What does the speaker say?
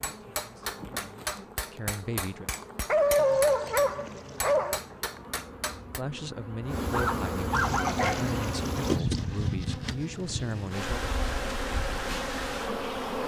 Carrying baby Drake. Flashes of many cold lightning, rubies, unusual ceremonies.